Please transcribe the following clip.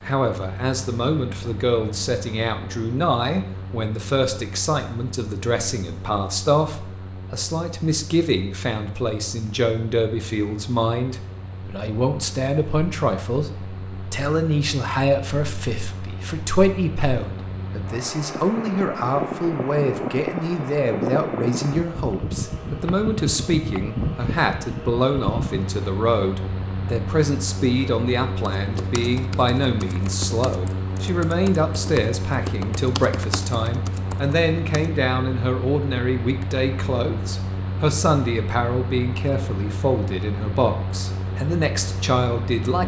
However, as the moment for the girl's setting out drew nigh, when the first excitement of the dressing had passed off, a slight misgiving found place in Joan Durbeyfield's mind. "But I won't stand upon trifles. Tell her he shall hae it for £50, for £20. But this is only your artful way of getting ye there without raising your hopes." At the moment of speaking, her hat had blown off into the road, their present speed on the upland being by no means slow. She remained upstairs packing till breakfast time, and then came down in her ordinary weekday clothes, her Sunday apparel being carefully folded in her box. And the next child did likewise.